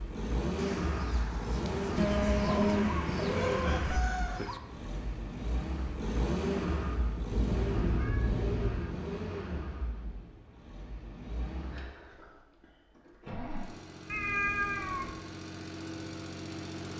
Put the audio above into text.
(no speech)